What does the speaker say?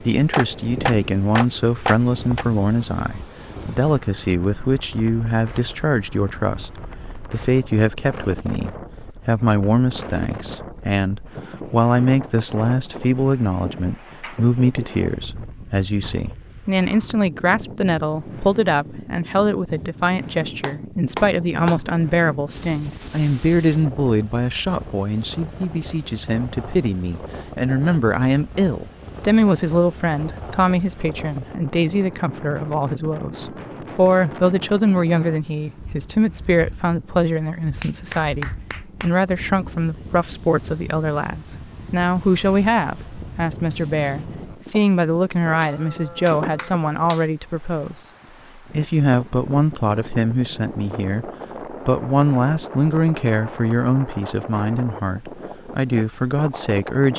the interest you take in one so friendless and forlorn as I, the delicacy with which you have discharged your trust, the faith you have kept with me, have my warmest thanks, and, while I make this last feeble acknowledgment, move me to tears, as you see." Nan instantly grasped the nettle, pulled it up, and held it with a defiant gesture, in spite of the almost unbearable sting. "I am bearded and bullied by a shop boy, and she beseeches him to pity me, and remember I am ill." Demi was his little friend, Tommy his patron, and Daisy the comforter of all his woes. For, though the children were younger than he, his timid spirit found a pleasure in their innocent society, and rather shrunk from the rough sports of the elder lads. "Now, who shall we have?" asked Mr. Bear, seeing by the look in her eye that Mrs. Joe had someone all ready to propose. "If you have but one thought of him who sent me here, but one last lingering care for your own peace of mind and heart, I do, for God's sake, urge